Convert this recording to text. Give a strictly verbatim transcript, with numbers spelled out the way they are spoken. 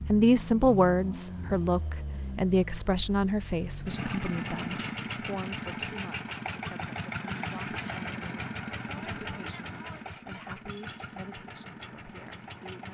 And these simple words, her look, and the expression on her face which accompanied them, formed for two months the subject of inexhaustible memories, interpretations, and happy meditations for Pierre, the